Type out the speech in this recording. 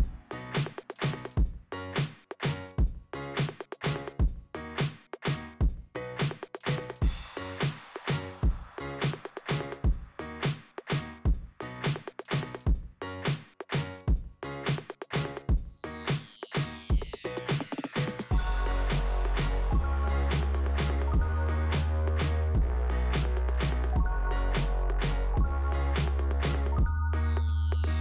(no speech)